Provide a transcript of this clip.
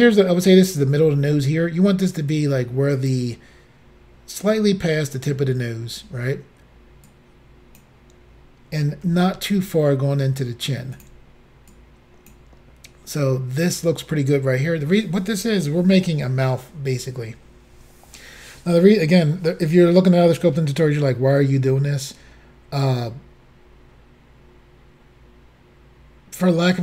I would say this is the middle of the nose here. You want this to be like where the slightly past the tip of the nose, right? And not too far going into the chin. So this looks pretty good right here. What this is, we're making a mouth basically. Now, again, if you're looking at other sculpting tutorials, you're like, why are you doing this? For lack of